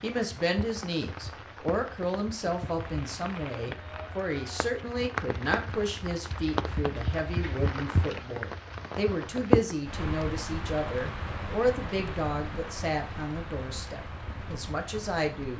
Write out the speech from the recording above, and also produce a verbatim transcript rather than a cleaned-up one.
He must bend his knees, or curl himself up in some way, for he certainly could not push his feet through the heavy wooden footboard. They were too busy to notice each other, or the big dog that sat on the doorstep, as much as I do